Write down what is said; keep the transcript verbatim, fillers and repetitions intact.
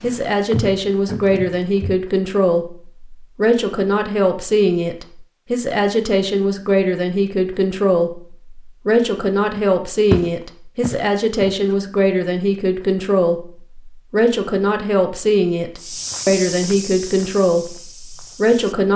His agitation was greater than he could control. Rachel could not help seeing it. His agitation was greater than he could control. Rachel could not help seeing it. His agitation was greater than he could control. Rachel could not help seeing it. Greater than he could control. Rachel could not